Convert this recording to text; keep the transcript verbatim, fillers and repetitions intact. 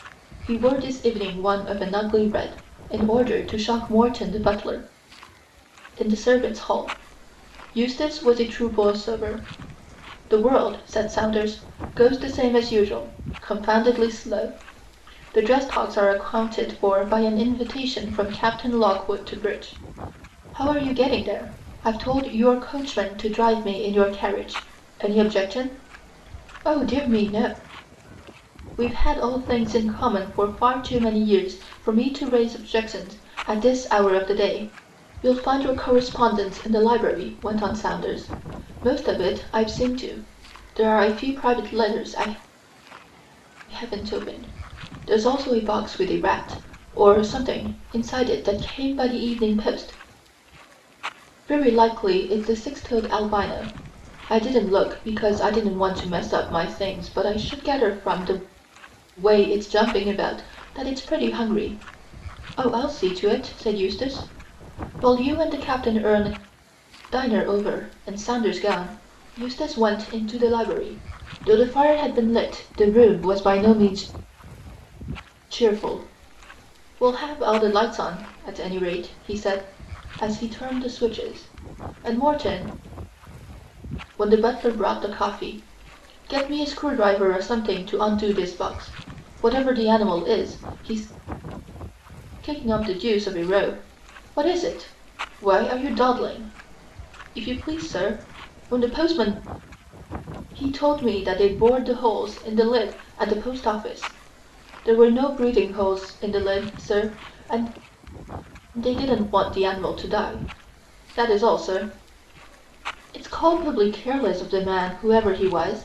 He wore this evening one of an ugly red, in order to shock Morton the butler. In the servants' hall, Eustace was a true Borlsover. "The world," said Saunders, "goes the same as usual, confoundedly slow. The dress togs are accounted for by an invitation from Captain Lockwood to bridge. How are you getting there? I've told your coachman to drive me in your carriage. Any objection?" "Oh, dear me, no. We've had all things in common for far too many years for me to raise objections at this hour of the day." "You'll find your correspondence in the library," went on Saunders. "Most of it I've seen to. There are a few private letters I haven't opened. There's also a box with a rat, or something, inside it that came by the evening post. Very likely it's the six-toed albino. I didn't look because I didn't want to mess up my things, but I should gather from the way it's jumping about that it's pretty hungry." "Oh, I'll see to it," said Eustace. While you and the captain earn dinner over and Saunders gone, Eustace went into the library. Though the fire had been lit, the room was by no means cheerful. "We'll have all the lights on, at any rate," he said, as he turned the switches. "And Morton, when the butler brought the coffee, get me a screwdriver or something to undo this box. Whatever the animal is, he's kicking up the deuce of a row. What is it? Why are you dawdling?" "If you please, sir, when the postman he told me that they'd bored the holes in the lid at the post office. There were no breathing holes in the lid, sir, and they didn't want the animal to die. That is all, sir." "It's culpably careless of the man, whoever he was,"